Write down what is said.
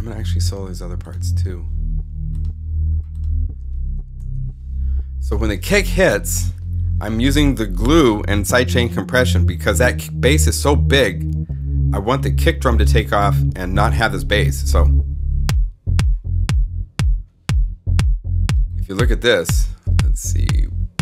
I'm gonna actually solo these other parts too. So when the kick hits, I'm using the glue and sidechain compression because that bass is so big. I want the kick drum to take off and not have this bass. So if you look at this, let's see.